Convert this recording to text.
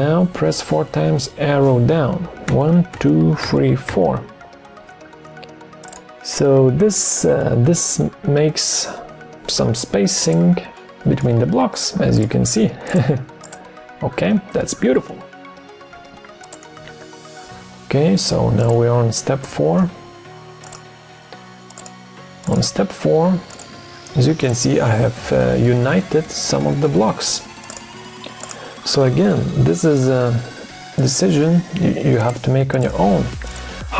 Now press 4 times arrow down. 1, 2, 3, 4. So this makes some spacing between the blocks, as you can see. Okay, that's beautiful. Okay, so now we're on step 4. On step 4, as you can see, I have united some of the blocks. So again, this is a decision you have to make on your own.